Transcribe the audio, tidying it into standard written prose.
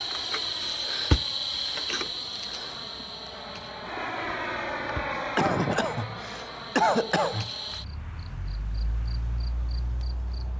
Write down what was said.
(no speech)